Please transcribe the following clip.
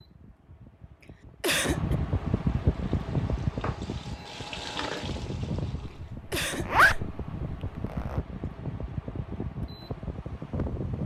(no speech)